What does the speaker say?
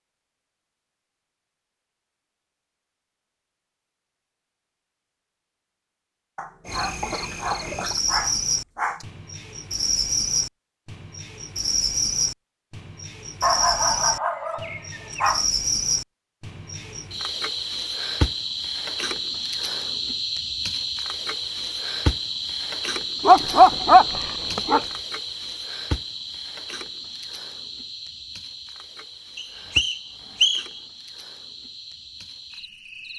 (no speech)